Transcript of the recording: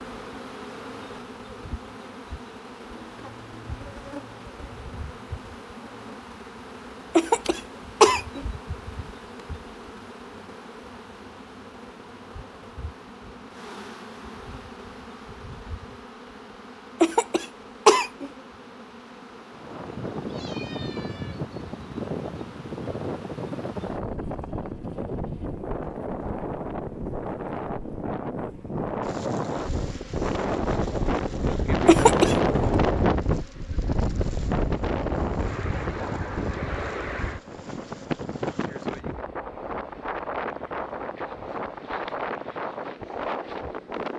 (no speech)